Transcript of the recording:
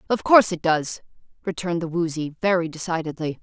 "Of course it does," returned the Woozy very decidedly.